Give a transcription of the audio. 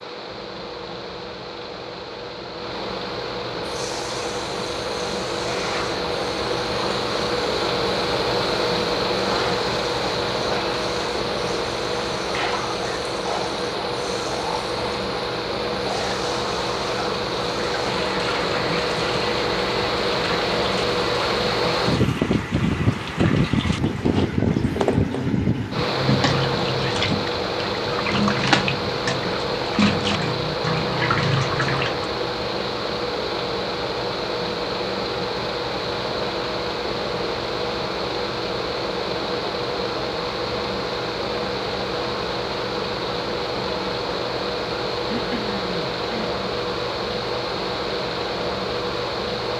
(no speech)